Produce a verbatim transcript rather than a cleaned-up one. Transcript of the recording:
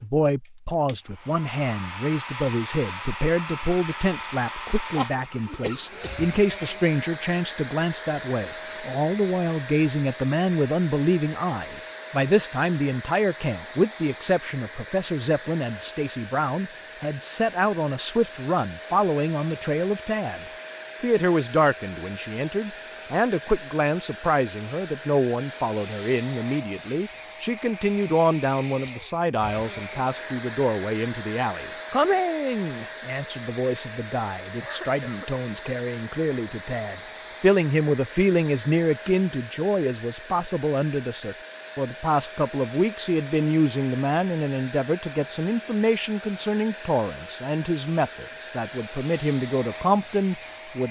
The boy paused with one hand raised above his head, prepared to pull the tent flap quickly back in place in case the stranger chanced to glance that way, all the while gazing at the man with unbelieving eyes. By this time the entire camp, with the exception of Professor Zepplin and Stacy Brown, had set out on a swift run, following on the trail of Tad. Theater was darkened when she entered, and a quick glance apprising her that no one followed her in immediately, she continued on down one of the side aisles and passed through the doorway into the alley. "Coming!" answered the voice of the guide, its strident tones carrying clearly to Tad, filling him with a feeling as near akin to joy as was possible under the circumstances. For the past couple of weeks he had been using the man in an endeavor to get some information concerning Torrance and his methods that would permit him to go to Compton with